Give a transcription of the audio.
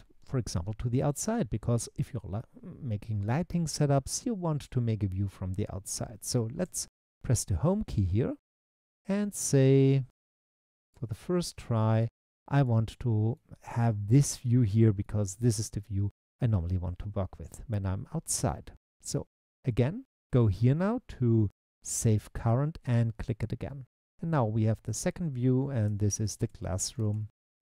for example, to the outside, because if you're making lighting setups, you want to make a view from the outside. So let's press the home key here and say, for the first try, I want to have this view here because this is the view I normally want to work with when I'm outside. So again, go here now to Save Current and click it again. And now we have the second view, and this is the classroom